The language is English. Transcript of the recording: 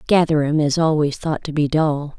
Gatherum is always thought to be dull.